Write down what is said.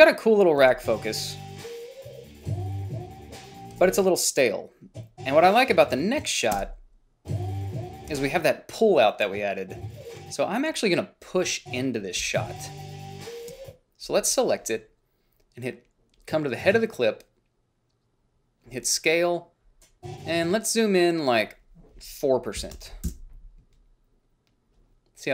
Got a cool little rack focus, but it's a little stale. And what I like about the next shot is we have that pull out that we added. So I'm actually going to push into this shot. So let's select it and come to the head of the clip, hit scale, and let's zoom in like 4%.